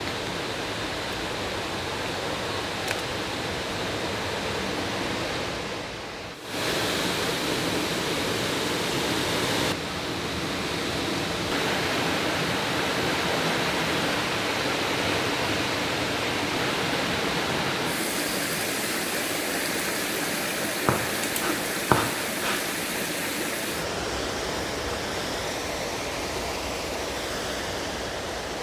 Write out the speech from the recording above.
(no speech)